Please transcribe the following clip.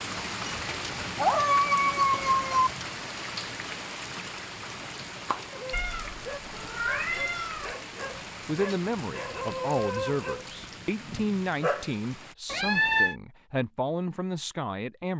Within the memory of all observers, 1819, something had fallen from the sky at Amherst.